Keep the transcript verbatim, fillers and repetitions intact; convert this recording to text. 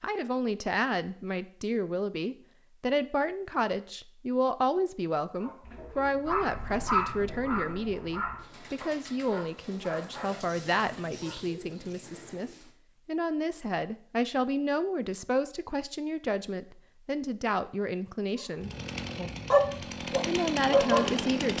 I have only to add, my dear Willoughby, that at Barton Cottage you will always be welcome, for I will not press you to return here immediately, because you only can judge how far that might be pleasing to Missus Smith, and on this head I shall be no more disposed to question your judgment than to doubt your inclination, and on that account is eager